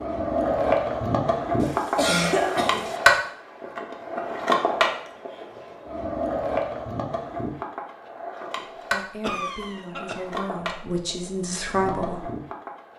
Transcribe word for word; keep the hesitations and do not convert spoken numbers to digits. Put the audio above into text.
Area being which is indescribable.